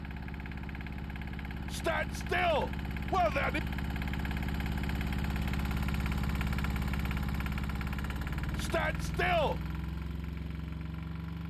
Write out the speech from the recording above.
Stand still! Well then... Stand still!